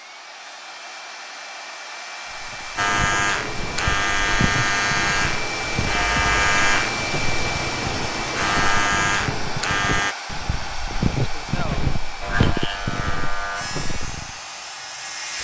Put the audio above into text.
Escuchaba.